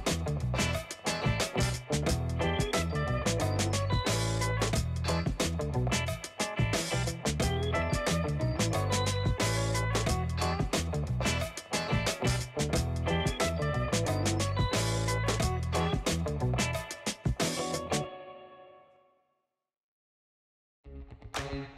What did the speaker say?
(no speech)